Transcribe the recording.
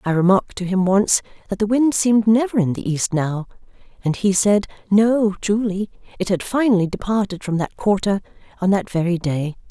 I remarked to him once that the wind seemed never in the east now, and he said, no, truly, it had finally departed from that quarter on that very day.